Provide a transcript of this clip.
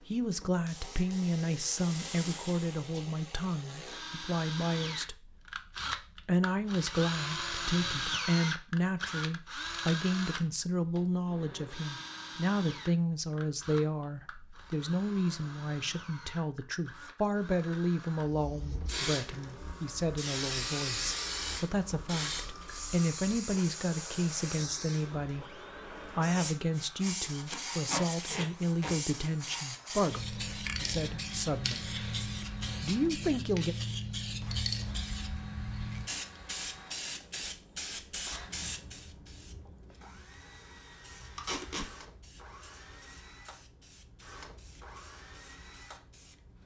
He was glad to pay me a nice sum every quarter to hold my tongue, replied Byers. And I was glad to take it, and, naturally, I gained a considerable knowledge of him. Now that things are as they are, there's no reason why I shouldn't tell the truth. Far better leave him alone, Breton, he said in a low voice. But that's a fact, and if anybody's got a case against anybody, I have against you two for assault and illegal detention. Fargo, he said suddenly, do you think you'll get...